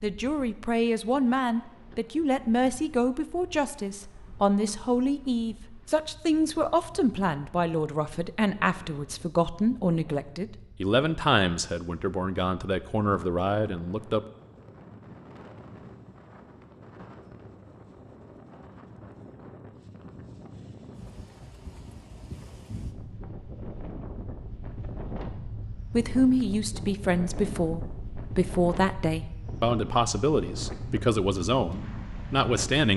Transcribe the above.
The jury pray as one man that you let mercy go before justice on this holy eve. Such things were often planned by Lord Rufford and afterwards forgotten or neglected. 11 times had Winterbourne gone to that corner of the ride and looked up. With whom he used to be friends before that day. Found it possibilities, because it was his own, notwithstanding